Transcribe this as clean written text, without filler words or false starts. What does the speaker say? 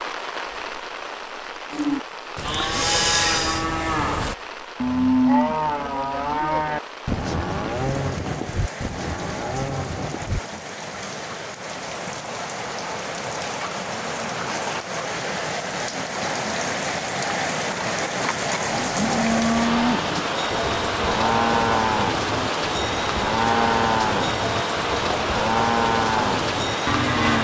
(no speech)